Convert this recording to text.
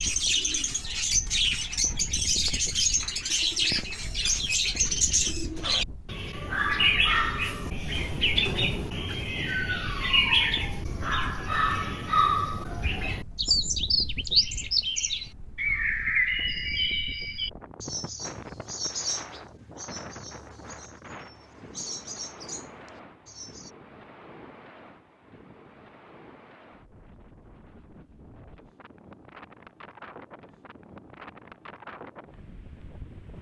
(no speech)